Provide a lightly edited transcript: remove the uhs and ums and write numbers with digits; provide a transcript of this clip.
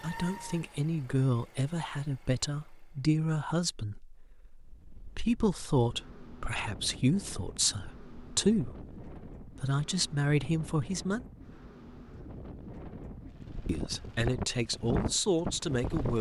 I don't think any girl ever had a better, dearer husband. People thought, perhaps you thought so, too, that I just married him for his money. And it takes all sorts to make a world.